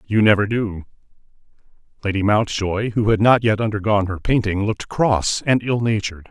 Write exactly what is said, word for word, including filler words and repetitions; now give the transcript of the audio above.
You never do." Lady Mountjoy, who had not yet undergone her painting, looked cross and ill-natured.